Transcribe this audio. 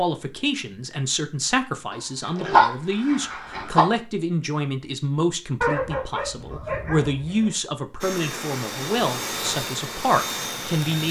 qualifications and certain sacrifices on the part of the user. Collective enjoyment is most completely possible, where the use of a permanent form of wealth, such as a park, can be made